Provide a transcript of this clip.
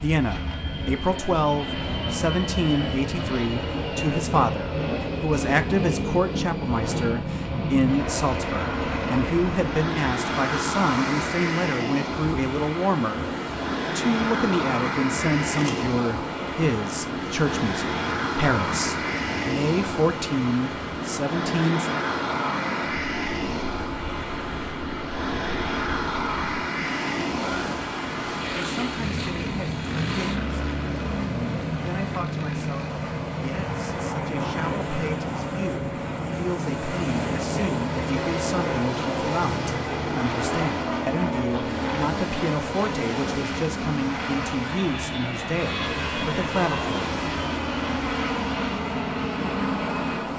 Vienna, April 12, 1783, to his father, who was active as court chapelmaster in Salzburg, and who had been asked by his son in the same letter, when it grew a little warmer, to look in the attic and send some of his church music. Paris, May 14, 17... sometimes getting hit by pigeons. Then I thought to myself, yes, such a shallow pit as you feels a pain as soon as you hear something which you cannot understand. Had in view not the pianoforte, which was just coming into use in his day, but the clavichord.